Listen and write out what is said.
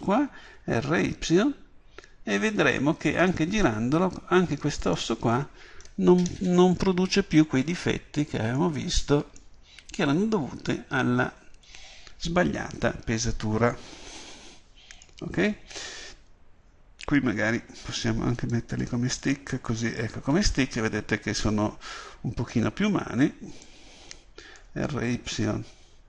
qua, R, Y, e vedremo che anche girandolo, anche quest'osso qua non produce più quei difetti che avevamo visto che erano dovuti alla sbagliata pesatura. Ok? Qui magari possiamo anche metterli come stick, così, ecco, come stick vedete che sono un pochino più umani. R, Y,